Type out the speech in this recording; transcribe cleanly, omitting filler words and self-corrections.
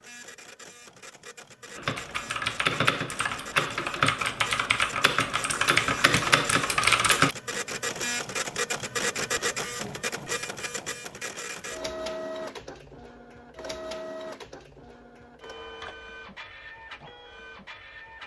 (no speech)